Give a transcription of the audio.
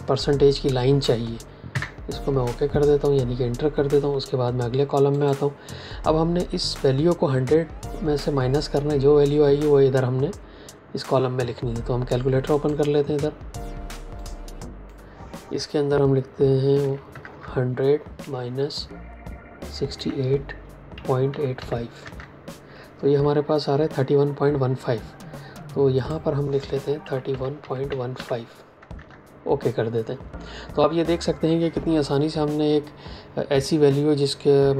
Percentage की line चाहिए। इसको मैं ओके कर देता हूँ, यानी कि एंटर कर देता हूँ। उसके बाद मैं अगले कॉलम में आता हूँ। अब हमने इस वैल्यू को 100 में से माइनस करना है, जो वैल्यू आएगी वो इधर हमने इस कॉलम में लिखनी है। तो हम कैलकुलेटर ओपन कर लेते हैं इधर। इसके अंदर हम लिखते हैं 100 माइनस 68.85, तो ये हमारे पास आ रहा है 31.15। तो यहाँ पर हम लिख लेते हैं 31.15, ओके कर देते हैं। तो आप ये देख सकते हैं कि कितनी आसानी से हमने एक ऐसी वैल्यू है जिसके